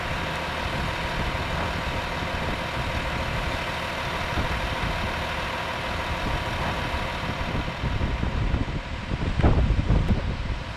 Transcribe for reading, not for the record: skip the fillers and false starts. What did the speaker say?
(no speech)